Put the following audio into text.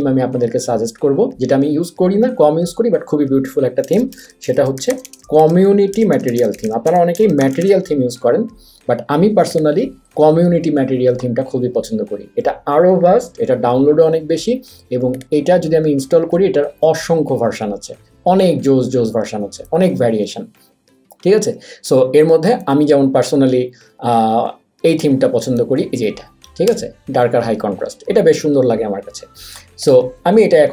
আমি আপনাদেরকে সাজেস্ট করব, যেটা আমি ইউজ করি না, কম ইউজ করি, বাট খুবই বিউটিফুল একটা থিম, সেটা হচ্ছে কমিউনিটি ম্যাটেরিয়াল থিম। আপনারা অনেকেই ম্যাটেরিয়াল থিম ইউজ করেন, বাট আমি পার্সোনালি কমিউনিটি ম্যাটেরিয়াল থিমটা খুবই পছন্দ করি। এটা আরও ভাস্ট, এটা ডাউনলোডও অনেক বেশি, এবং এটা যদি আমি ইনস্টল করি এটার অসংখ্য ভার্সান আছে, অনেক জোস ভার্সান আছে, অনেক ভ্যারিয়েশন, ঠিক আছে। সো এর মধ্যে আমি যেমন পার্সোনালি এই থিমটা পছন্দ করি, এই যে এটা, ঠিক আছে, ডার্কার হাই কন্ট্রাস্ট, এটা বেশ সুন্দর লাগে আমার কাছে। সো আমি এটা